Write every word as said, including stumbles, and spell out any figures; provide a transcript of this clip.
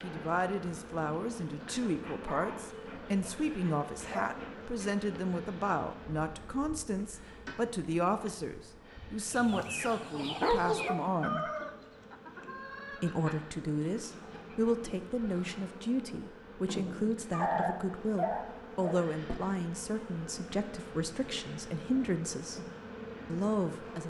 He divided his flowers into two equal parts, and sweeping off his hat, presented them with a bow, not to Constance, but to the officers, who somewhat sulkily passed them on. In order to do this, we will take the notion of duty, which includes that of a goodwill, although implying certain subjective restrictions and hindrances. Love as a